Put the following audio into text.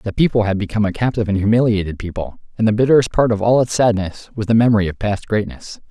The people had become a captive and humiliated people, and the bitterest part of all its sadness was the memory of past greatness.